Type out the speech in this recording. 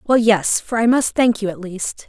Well, yes, for I must thank you at least.